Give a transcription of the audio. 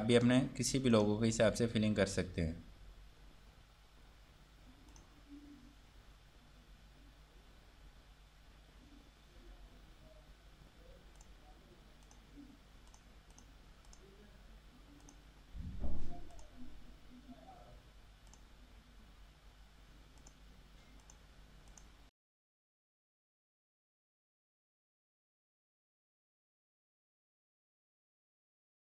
आप भी अपने किसी भी लोगों के हिसाब से फिलिंग कर सकते हैं।